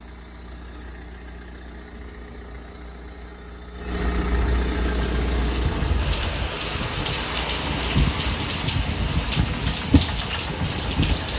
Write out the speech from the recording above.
(no speech)